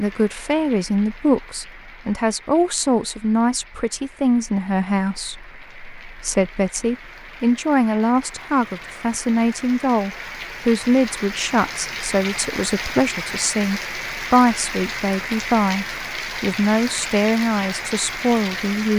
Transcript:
the good fairies in the books, and has all sorts of nice pretty things in her house," said Betty, enjoying a last hug of the fascinating doll, whose lids would shut so that it was a pleasure to sing "Bye, sweet baby, bye," with no staring eyes to spoil the illusion.